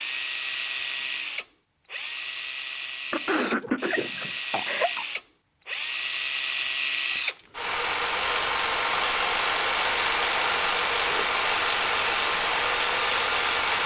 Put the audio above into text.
(no speech)